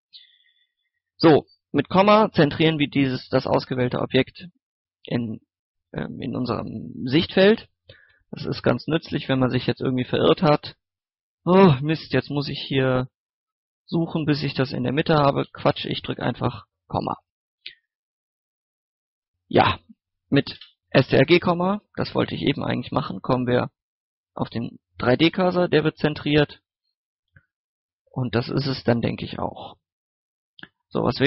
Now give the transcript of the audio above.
So, mit Komma zentrieren wir das ausgewählte Objekt in unserem Sichtfeld. Das ist ganz nützlich, wenn man sich jetzt irgendwie verirrt hat. Oh, Mist, jetzt muss ich hier suchen, bis ich das in der Mitte habe. Quatsch, ich drücke einfach Komma. Ja, mit strg-Komma, das wollte ich eben eigentlich machen, kommen wir auf den 3D-Cursor, der wird zentriert. Und das ist es dann, denke ich, auch. So, was wir